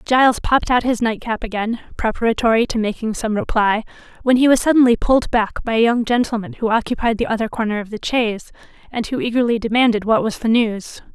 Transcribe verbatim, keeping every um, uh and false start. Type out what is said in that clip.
Giles popped out his nightcap again, preparatory to making some reply, when he was suddenly pulled back by a young gentleman who occupied the other corner of the chaise, and who eagerly demanded what was the news.